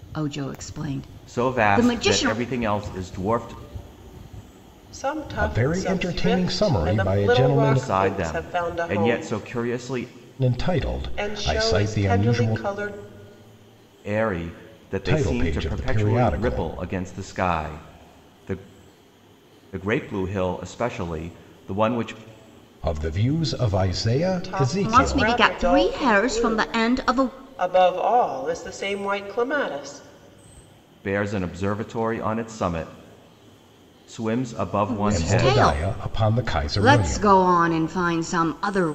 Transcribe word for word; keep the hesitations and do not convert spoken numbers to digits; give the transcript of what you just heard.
Ojo explained. So vast magician... that everything else is dwarfed. Some tough, a very entertaining summary by a gentleman beside them, and yet so curiously entitled, I cite the unusual colored airy that they seem to perpetually ripple against the sky. The, the great blue hill especially, the one which... Of the views of Isaiah, Ezekiel... Once maybe got three hairs from the end of a... Above all is the same white clematis. Bears an observatory on its summit. Swims above one's head. Upon the Kaiser Let's William. Go on and find some other